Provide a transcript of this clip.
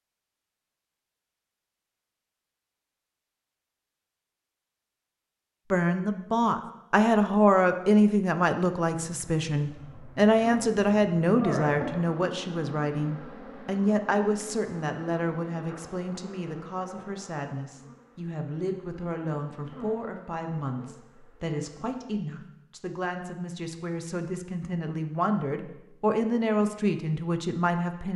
Burn the boss. I had a horror of anything that might look like suspicion, and I answered that I had no desire to know what she was writing, and yet I was certain that letter would have explained to me the cause of her sadness. You have lived with her alone for 4 or 5 months. That is quite enough. To the glance of Mr. Squares so discontentedly wandered, or in the narrow street into which it might have penetrated.